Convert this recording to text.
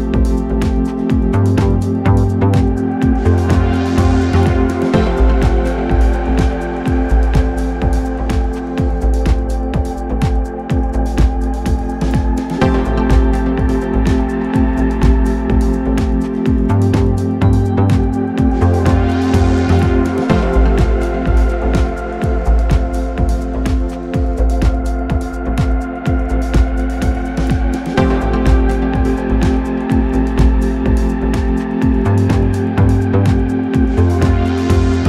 (no speech)